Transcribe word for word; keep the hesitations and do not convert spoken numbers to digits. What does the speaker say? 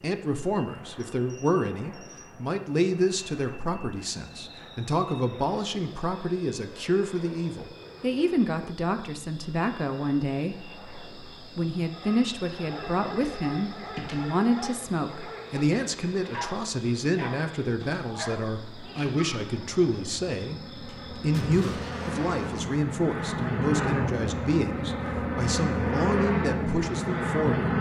and reformers, if there were any, might lay this to their property sense and talk of abolishing property as a cure for the evil. They even got the doctor some tobacco one day, when he had finished what he had brought with him and wanted to smoke. And the ants commit atrocities in and after their battles that are, I wish I could truly say, inhuman. If life is reinforced in most energized beings by some longing that pushes them forward,